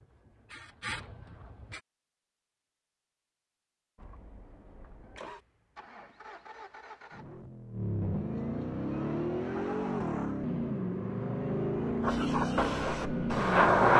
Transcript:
(no speech)